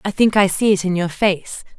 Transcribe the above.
I think I see it in your face.